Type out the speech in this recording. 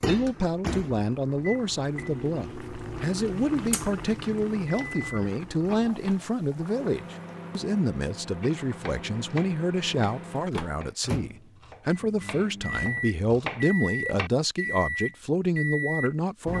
We will paddle to land on the lower side of the bluff, as it wouldn't be particularly healthy for me to land in front of the village. I was in the midst of these reflections when he heard a shout farther out at sea, and for the first time beheld dimly a dusky object floating in the water not far